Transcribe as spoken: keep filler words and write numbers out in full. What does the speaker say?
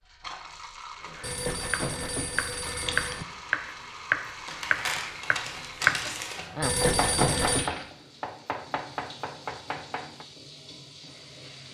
Mm.